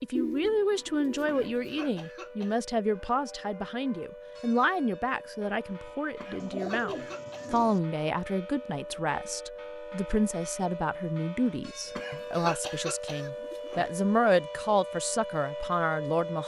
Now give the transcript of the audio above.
If you really wish to enjoy what you are eating, you must have your paws tied behind you and lie on your back so that I can pour it into your mouth. The following day, after a good night's rest, the princess set about her new duties. O auspicious king, that Zumurrud called for succor upon our Lord Muhammad.